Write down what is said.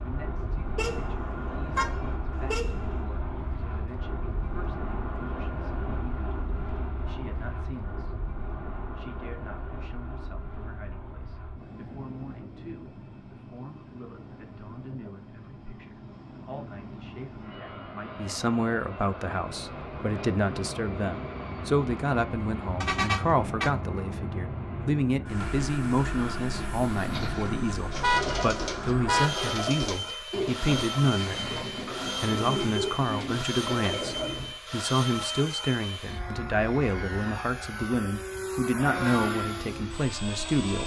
She had not seen this. She dared not have shown herself from her hiding place. Before morning, too, the form of Lilith had dawned anew in every picture. All night the shape of Daddy might be somewhere about the house, but it did not disturb them. So they got up and went home, and Carl forgot the lay figure, leaving it in busy motionlessness all night before the easel. But though he sat at his easel, he painted none that day, and as often as Carl ventured a glance, he saw him still staring at him, and to die away a little in the hearts of the women who did not know what had taken place in the studio